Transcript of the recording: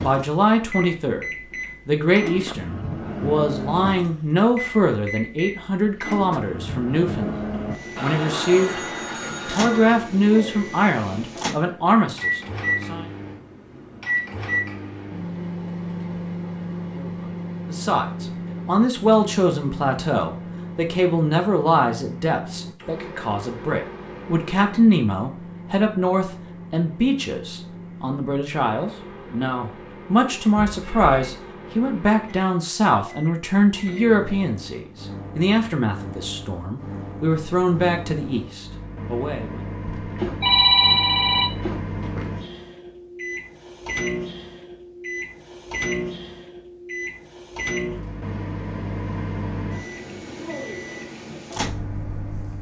By July 23rd, the Great Eastern was lying no further than 800 kilometers from Newfoundland when it received telegraphed news from Ireland of an armistice signed. Besides, on this well-chosen plateau, the cable never lies at depths that could cause a break. Would Captain Nemo head up north and beach us on the British Isles? No. Much to my surprise, he went back down south and returned to European seas. In the aftermath of this storm, we were thrown back to the east, away.